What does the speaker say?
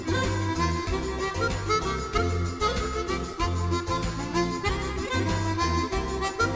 (no speech)